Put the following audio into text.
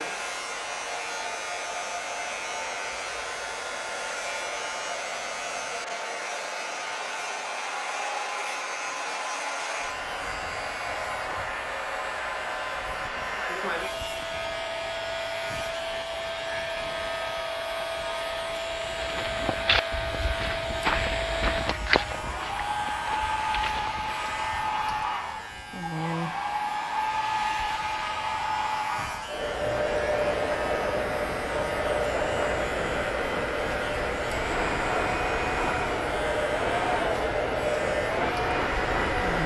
(no speech)